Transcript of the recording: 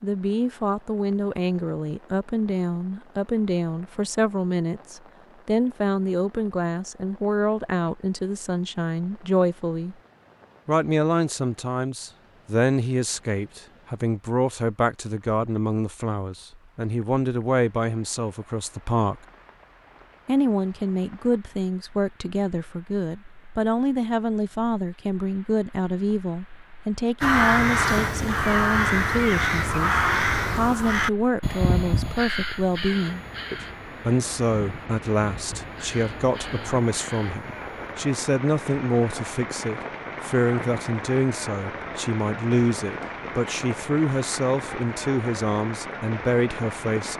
The bee fought the window angrily, up and down, for several minutes, then found the open glass and whirled out into the sunshine, joyfully. "Write me a line sometimes." Then he escaped, having brought her back to the garden among the flowers, and he wandered away by himself across the park. Anyone can make good things work together for good, but only the Heavenly Father can bring good out of evil, and taking our mistakes and failings and foolishnesses, cause them to work to our most perfect well-being. And so, at last, she had got a promise from him. She said nothing more to fix it, fearing that in doing so she might lose it, but she threw herself into his arms and buried her face